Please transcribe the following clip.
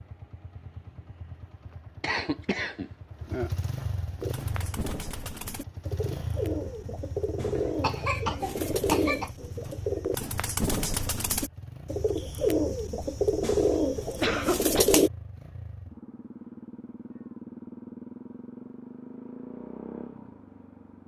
(no speech)